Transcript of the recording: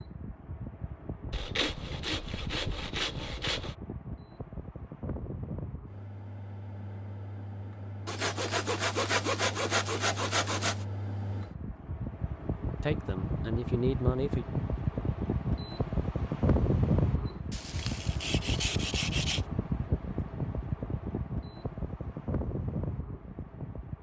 Take them, and if you need money for...